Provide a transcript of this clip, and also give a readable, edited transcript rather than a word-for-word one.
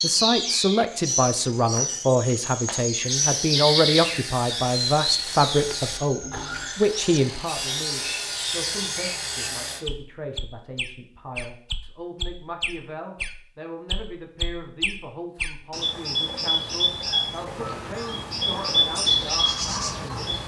The site selected by Sir Ranulph for his habitation had been already occupied by a vast fabric of oak, which he in part removed, though some vestiges might still be traced of that ancient pile. Old Nick Machiavel, there will never be the peer of thee for wholesome policy and good counsel. Thou took pains to shorten an out dark